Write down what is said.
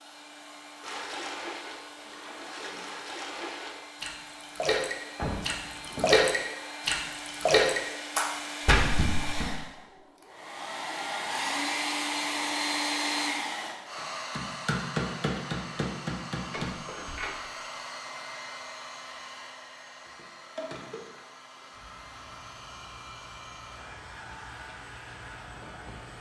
(no speech)